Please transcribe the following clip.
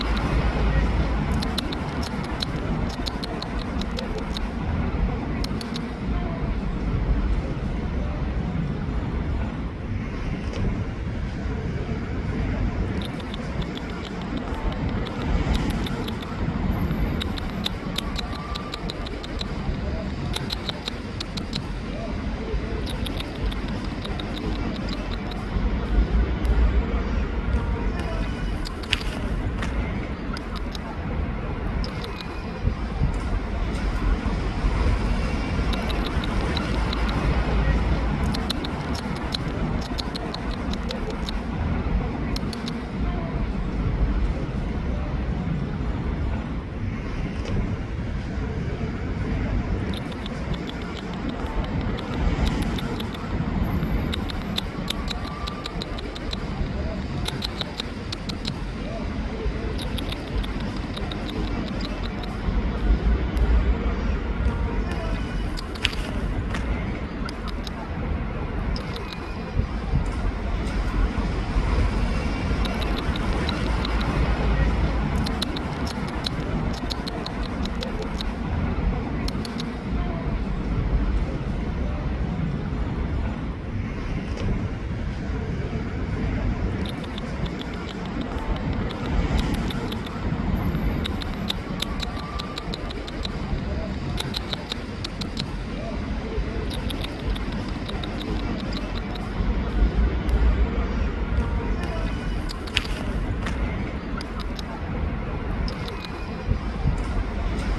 (no speech)